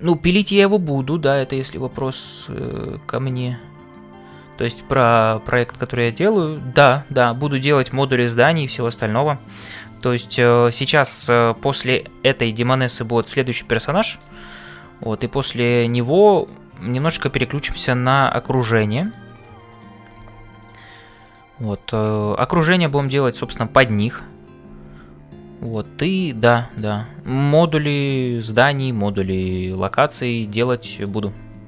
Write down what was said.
Ну, пилить я его буду, да, это если вопрос ко мне. То есть про проект, который я делаю, да, буду делать модули зданий и всего остального. То есть сейчас после этой Демонессы будет следующий персонаж. Вот, и после него немножечко переключимся на окружение. Вот, окружение будем делать, собственно, под них. Вот, и да, модули зданий, модули локаций делать буду.